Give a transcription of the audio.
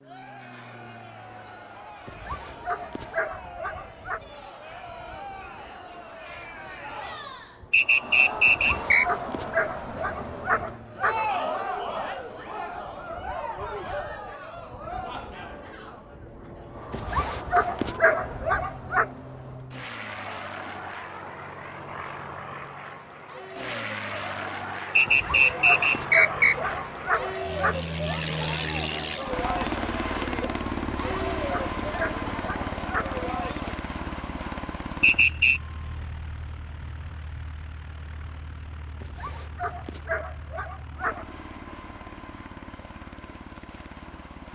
(no speech)